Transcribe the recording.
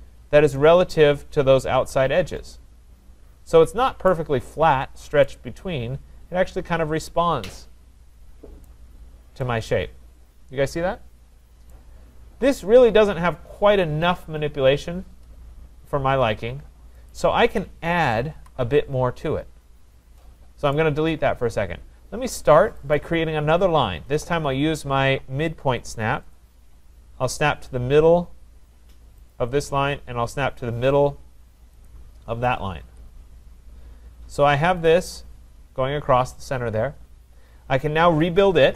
that is relative to those outside edges. So it's not perfectly flat, stretched between. It actually kind of responds to my shape. You guys see that? This really doesn't have quite enough manipulation for my liking, so I can add a bit more to it. So I'm going to delete that for a second. Let me start by creating another line. This time I'll use my midpoint snap. I'll snap to the middle of this line, and I'll snap to the middle of that line. So I have this going across the center there. I can now rebuild it.